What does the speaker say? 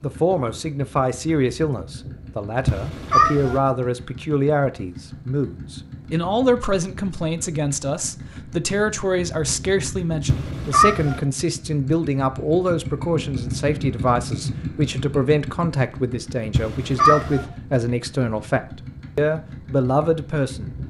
The former signify serious illness. The latter appear rather as peculiarities, moods. In all their present complaints against us, the territories are scarcely mentioned. The second consists in building up all those precautions and safety devices which are to prevent contact with this danger, which is dealt with as an external fact. Dear, beloved person,